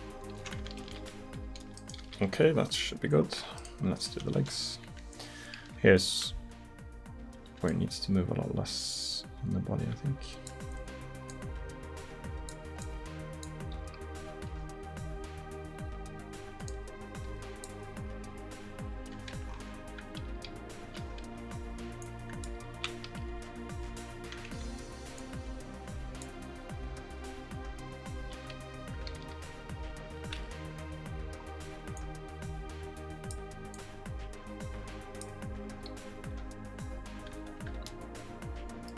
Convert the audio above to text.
Okay, that should be good. Let's do the legs. Here's where it needs to move a lot less in the body, I think.